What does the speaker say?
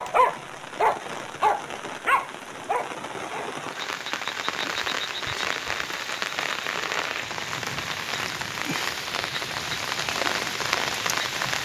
(no speech)